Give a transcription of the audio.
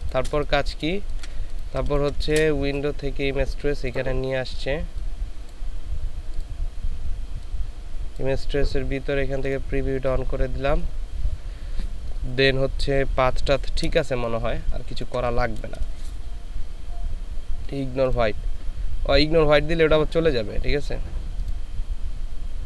তারপর কাজ কি, তারপর হচ্ছে উইন্ডো থেকে ইমেজ ট্রেস এখানে নিয়ে আসছে, ইমেজ ট্রেসের ভিতরে এখান থেকে প্রিভিউটা অন করে দিলাম। দেন হচ্ছে পাথটা ঠিক আছে মনে হয়, আর কিছু করা লাগবে না। ইগনোর হোয়াইট, ইগনোর হোয়াইট দিলে ওটা আবার চলে যাবে, ঠিক আছে।